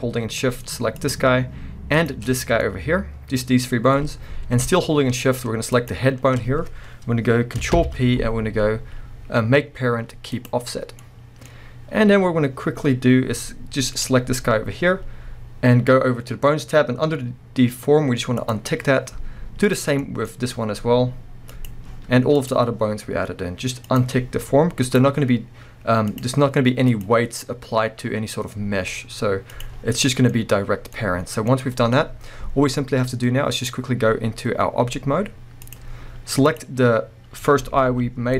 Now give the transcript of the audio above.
holding and shift, select this guy and this guy over here, just these 3 bones, and still holding and shift, we're going to select the head bone here. We're going to go Control P and we're going to go make parent, keep offset. And then what we're going to quickly do is just select this guy over here and go over to the bones tab, and under the deform we just want to untick that. Do the same with this one as well, and all of the other bones we added in, just untick the form, because they're not going to be there's not going to be any weights applied to any sort of mesh, so it's just going to be direct parent. So once we've done that, all we simply have to do now is just quickly go into our object mode, select the first eye we made